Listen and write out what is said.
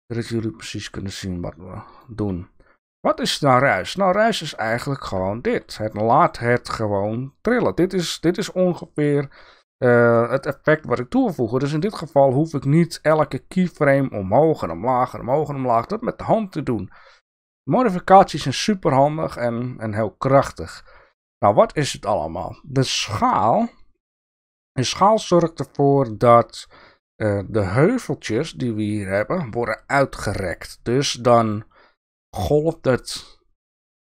Dat jullie precies kunnen zien wat we doen. Wat is nou ruis? Nou, ruis is eigenlijk gewoon dit. Het laat het gewoon trillen. Dit is ongeveer het effect wat ik toevoeg. Dus in dit geval hoef ik niet elke keyframe omhoog en omlaag en omhoog en omlaag. Dat met de hand te doen. Modificaties zijn super handig en heel krachtig. Nou, wat is het allemaal? De schaal zorgt ervoor dat de heuveltjes die we hier hebben worden uitgerekt. Dus dan golft het